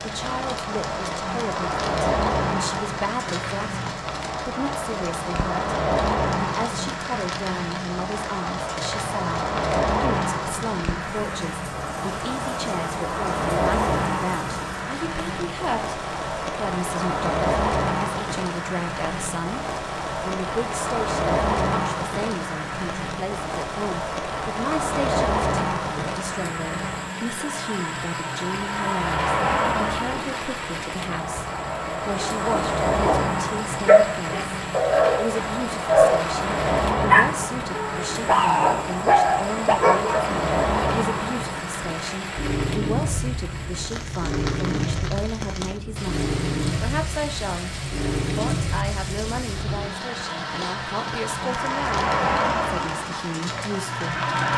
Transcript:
The child's lip was terribly cut, and she was badly flattered, but not seriously hurt. As she cuddled down in her mother's arms, she sighed. Thoughts of slum and porches, with easy chairs were awfully rambling about. "Are you badly hurt?" cried Mrs. McDonald, as each other dragged out a son. On the big station it was much the same as on the country places at home, but my station was typical of Australia. Mrs. Hughes gathered Jean in her arms and carried her quickly to the house, where she washed her little tear-stained face. It was a beautiful station, and well suited for the sheep farm in which the owner had made his name. It was a beautiful station, and well suited for the sheep farm from which the owner had made his money. "Perhaps I shall, but I have no money to buy a station, and I can't be escorted now," said Mr. Hume, useful.